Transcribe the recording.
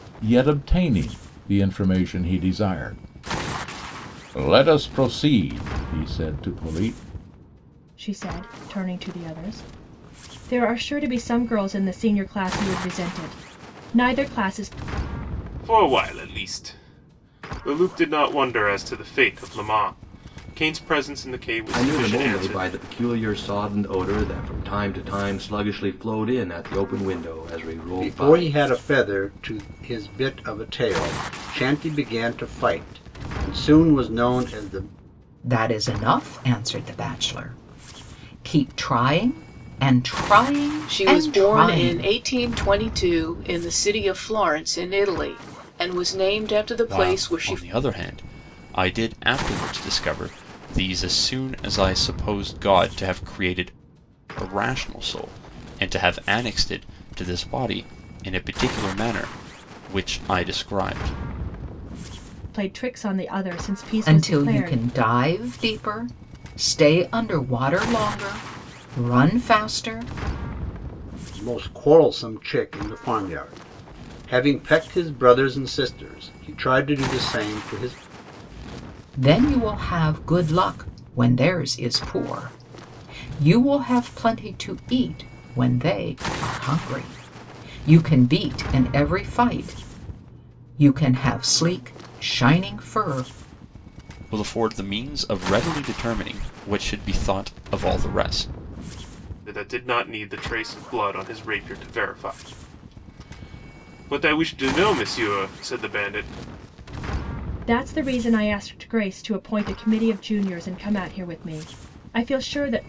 yet obtaining the information he desired. "Let us proceed," he said to Polyte. She said, turning to the others. "There are sure to be some girls in the senior class who would resent it. Neither class is—" For a while, at least. Leloup did not wonder as to the fate of Lamar. Kane's presence in the cave was sufficient answer. I knew him only by the peculiar sodden odor that from time to time sluggishly flowed in at the open window as we rolled by. Before he had a feather to his bit of a tail, Shanty began to fight, and soon was known as the... "That is enough," answered the bachelor. "Keep trying and trying." She was born in 1822 in the city of Florence in Italy, and was named after the place where she... On the other hand, I did afterwards discover these as soon as I supposed God to have created a rational soul, and to have annexed it to this body in a particular manner, which I described. Played tricks on the other since peace was declared. Until you can dive deeper, stay underwater longer, run faster. The most quarrelsome chick in the farmyard. Having pecked his brothers and sisters, he tried to do the same to his... Then you will have good luck when theirs is poor. You will have plenty to eat when they are hungry. You can beat in every fight. You can have sleek, shining fur. Will afford the means of readily determining what should be thought of all the rest. That did not need the trace of blood on his rapier to verify. "What I wish to know, monsieur," said the bandit. "That's the reason I asked Grace to appoint a committee of juniors and come out here with me. I feel sure that..."